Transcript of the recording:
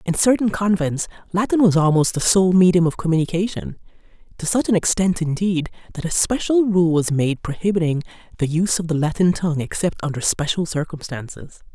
In certain convents, Latin was almost the sole medium of communication, to such an extent indeed that a special rule was made prohibiting the use of the Latin tongue except under special circumstances.